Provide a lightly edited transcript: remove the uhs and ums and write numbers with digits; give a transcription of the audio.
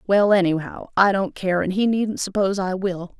Well, anyhow, I don't care, and he needn't suppose I will.